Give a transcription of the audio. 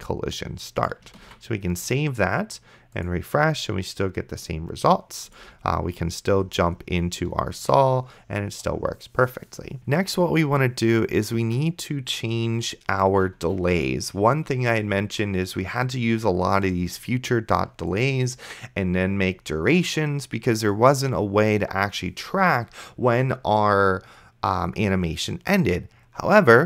collision start. So we can save that and refresh, and we still get the same results. We can still jump into our sol, and it still works perfectly. Next, what we want to do is we need to change our delays. One thing I had mentioned is we had to use a lot of these future.delays and then make durations, because there wasn't a way to actually track when our animation ended. However,